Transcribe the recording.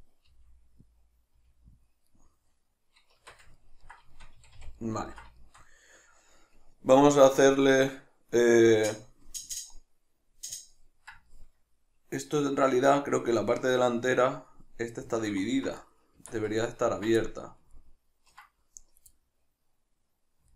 Vale. Vamos a hacerle... Esto en realidad creo que la parte delantera, esta está dividida. Debería estar abierta.